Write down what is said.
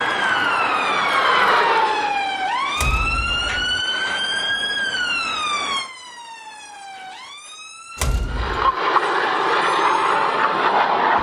(no speech)